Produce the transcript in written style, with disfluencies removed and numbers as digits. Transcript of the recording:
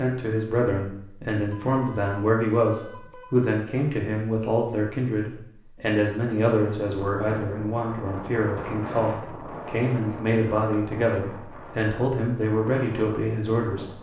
sent to his brethren, and informed them where he was; who then came to him with all their kindred, and as many others as were either in want or in fear of king Saul, came and made a body together, and told him they were ready to obey his orders.